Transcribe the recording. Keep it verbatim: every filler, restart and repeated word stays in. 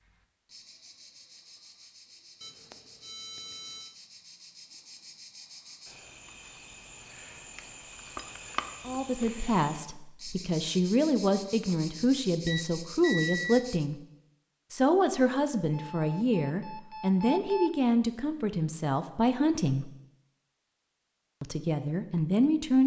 All that had passed, because she really was ignorant who she had been so cruelly afflicting. So was her husband for a year, and then he began to comfort himself by hunting together, and then returned